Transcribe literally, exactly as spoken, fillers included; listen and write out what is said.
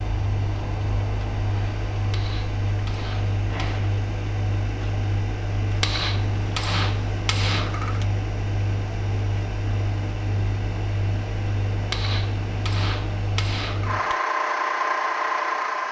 (no speech)